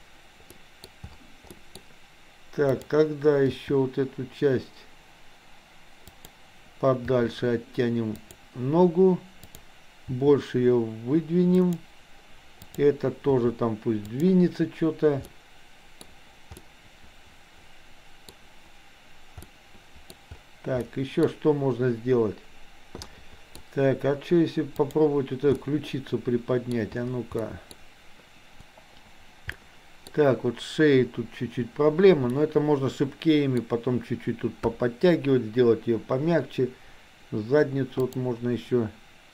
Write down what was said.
Так, когда еще вот эту часть подальше оттянем ногу, больше ее выдвинем. Это тоже там пусть двинется что-то. Так, еще что можно сделать? Так, а что если попробовать вот эту ключицу приподнять? А ну-ка. Так, вот с шеей тут чуть-чуть проблема, но это можно шипкеями потом чуть-чуть тут поподтягивать, сделать ее помягче. Задницу вот можно еще